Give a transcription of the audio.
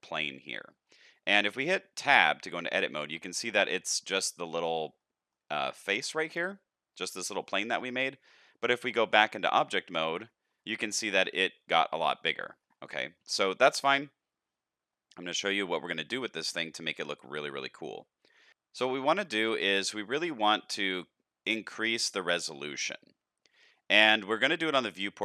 plane here. And if we hit tab to go into edit mode, you can see that it's just the little face right here, just this little plane that we made. But if we go back into object mode, you can see that it got a lot bigger. Okay, so that's fine. I'm going to show you what we're going to do with this thing to make it look really, really cool. So what we want to do is we really want to increase the resolution. And we're going to do it on the viewport